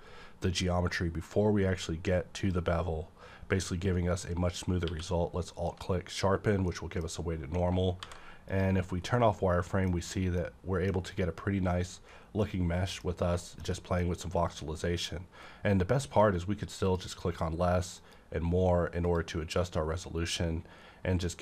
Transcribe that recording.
the geometry before we actually get to the bevel, basically giving us a much smoother result. Let's alt-click Sharpen, which will give us a weighted normal. And if we turn off wireframe, we see that we're able to get a pretty nice looking mesh with us just playing with some voxelization. And the best part is we could still just click on less and more in order to adjust our resolution and just